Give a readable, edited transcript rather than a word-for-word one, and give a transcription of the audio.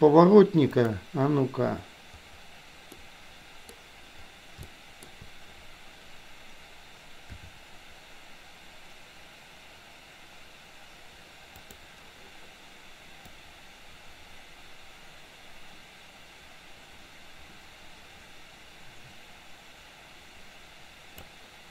поворотника. А ну-ка.